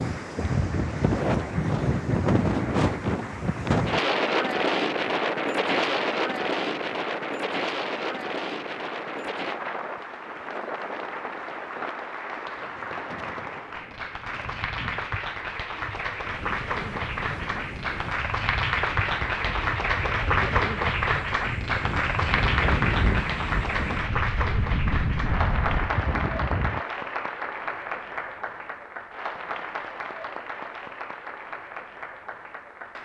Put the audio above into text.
(no speech)